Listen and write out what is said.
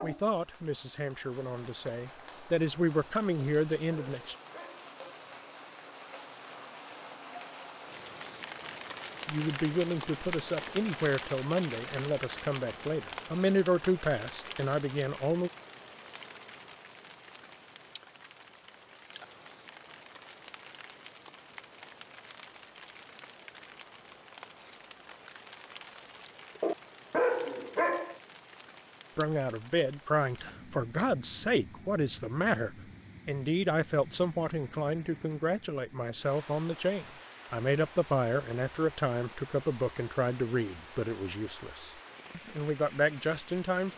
We thought, Mrs. Hampshire went on to say, that as we were coming here the end of next you would be willing to put us up anywhere till Monday and let us come back later. A minute or two passed, and I began almost... sprung out of bed, crying, "For God's sake, what is the matter?" Indeed, I felt somewhat inclined to congratulate myself on the change. I made up the fire, and after a time took up a book and tried to read, but it was useless. And we got back just in time